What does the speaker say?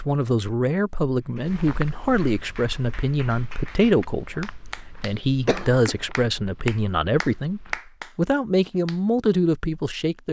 one of those rare public men who can hardly express an opinion on potato culture, and he does express an opinion on everything, without making a multitude of people shake their